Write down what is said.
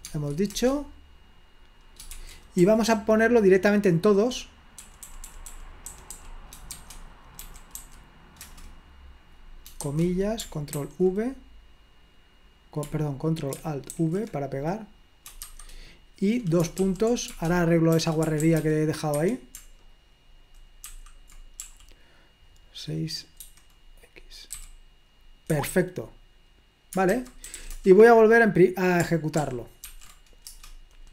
hemos dicho, y vamos a ponerlo directamente en todos. Comillas, control V, perdón, control alt V para pegar, y 2 puntos. Ahora arreglo esa guarrería que he dejado ahí. 6X. Perfecto. Vale. Y voy a volver a ejecutarlo.